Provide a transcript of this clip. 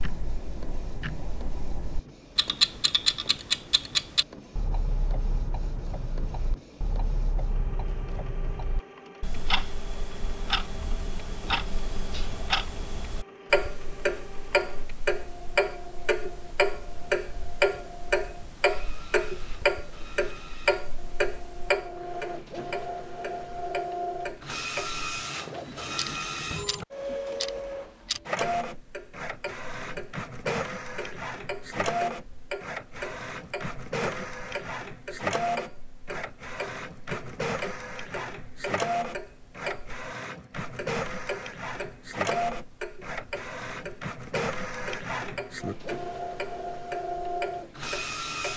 Slip.